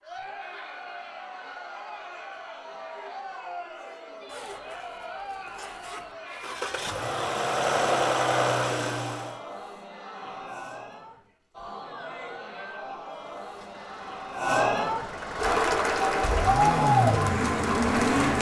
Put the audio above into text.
(no speech)